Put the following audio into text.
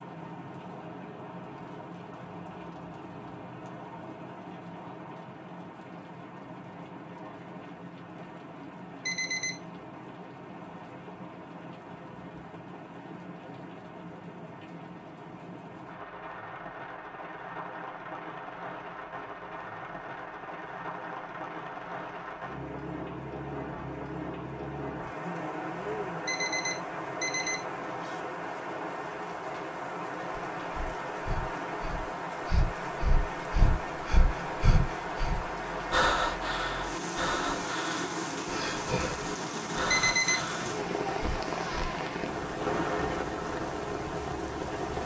(no speech)